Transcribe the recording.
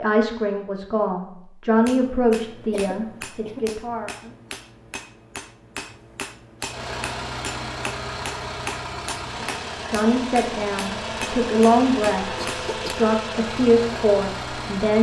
The ice cream was gone. Johnny approached his guitar. Johnny sat down, took a long breath, struck a fierce chord, and then